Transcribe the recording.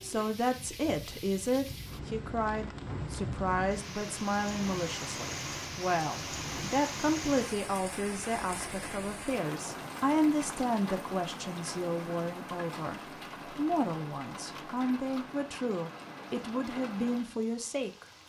So that's it, is it? He cried, surprised but smiling maliciously. Well, that completely alters the aspect of affairs. I understand the questions you're worrying over. Moral ones, aren't they? But true, it would have been for your sake.